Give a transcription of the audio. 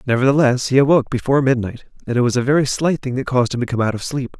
Nevertheless, he awoke before midnight, and it was a very slight thing that caused him to come out of sleep.